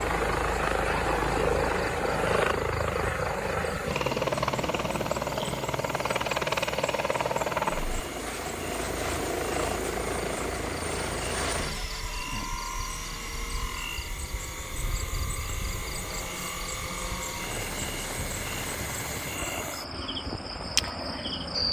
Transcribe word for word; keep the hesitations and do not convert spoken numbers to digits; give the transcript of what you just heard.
(no speech)